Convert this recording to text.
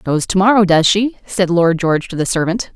"Goes tomorrow, does she?" said Lord George to the servant.